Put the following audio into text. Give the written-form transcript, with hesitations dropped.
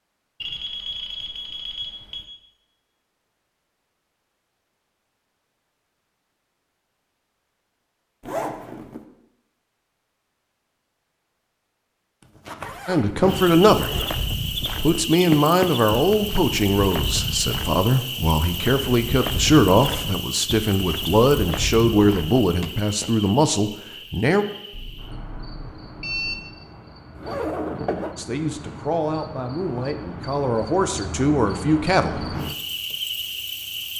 And to comfort another, puts me in mind of our old poaching rows, said Father, while he carefully cut the shirt off that was stiffened with blood and showed where the bullet had passed through the muscle. They used to crawl out by moonlight and collar a horse or two or a few cattle.